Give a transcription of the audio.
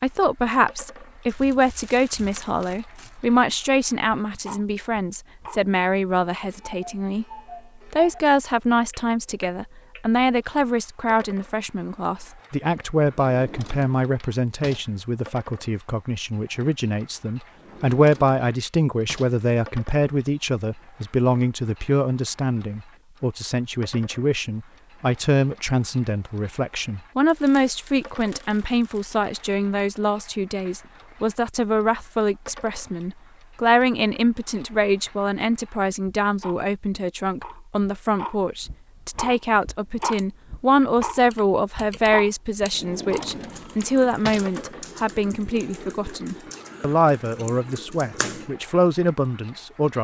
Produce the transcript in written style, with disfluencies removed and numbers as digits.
I thought perhaps if we were to go to Miss Harlowe, we might straighten out matters and be friends," said Mary, rather hesitatingly. "Those girls have nice times together, and they are the cleverest crowd in the freshman class." The act whereby I compare my representations with the faculty of cognition which originates them, and whereby I distinguish whether they are compared with each other as belonging to the pure understanding or to sensuous intuition, I term transcendental reflection. One of the most frequent and painful sights during those last 2 days was that of a wrathful expressman, glaring in impotent rage while an enterprising damsel opened her trunk on the front porch to take out or put in one or several of her various possessions which, until that moment, had been completely forgotten. Saliva or of the sweat, which flows in abundance or drops